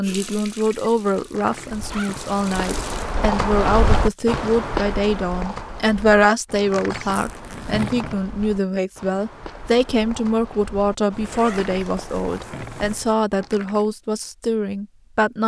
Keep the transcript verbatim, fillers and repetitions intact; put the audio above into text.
We Glooned rode over rough and smooth all night, and were out of the thick wood by day dawn. And whereas they rode hard, and Viglound knew the ways well, they came to Mirkwood Water before the day was old, and saw that the host was stirring, but not